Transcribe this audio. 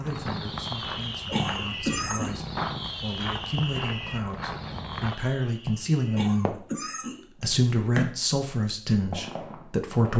Others are heard soft answering in the opposite horizon, while the accumulating clouds, entirely concealing the moon, assumed a red sulphurous tinge, that foretold